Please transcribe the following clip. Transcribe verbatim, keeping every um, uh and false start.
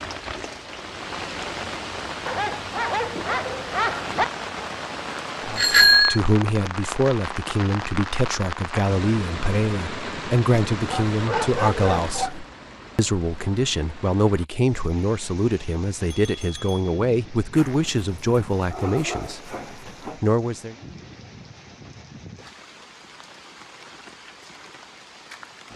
To whom he had before left the kingdom to be Tetrarch of Galilee and Perea, and granted the kingdom to Archelaus. Miserable condition, while nobody came to him nor saluted him as they did at his going away, with good wishes of joyful acclamations. Nor was there